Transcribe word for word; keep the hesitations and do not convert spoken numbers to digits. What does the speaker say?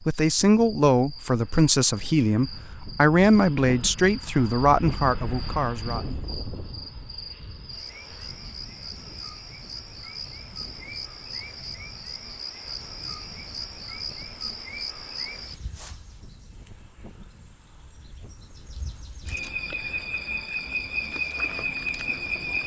With a single blow for the Princess of Helium, I ran my blade straight through the rotten heart of Ukar's rotten.